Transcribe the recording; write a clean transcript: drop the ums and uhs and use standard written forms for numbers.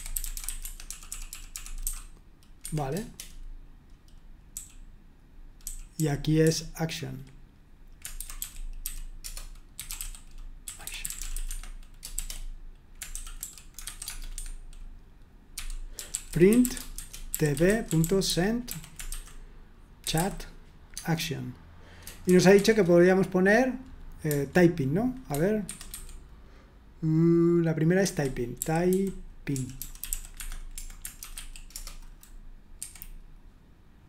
Vale. Y aquí es action. Print tv.send chat action. Y nos ha dicho que podríamos poner typing, ¿no? A ver. La primera es typing. Typing.